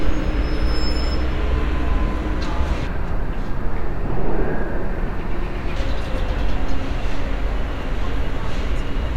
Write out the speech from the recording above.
(no speech)